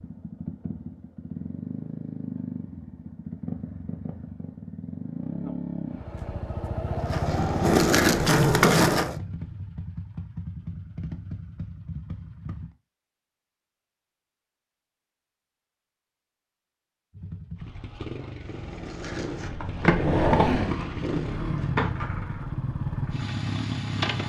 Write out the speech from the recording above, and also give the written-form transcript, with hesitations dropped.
(no speech)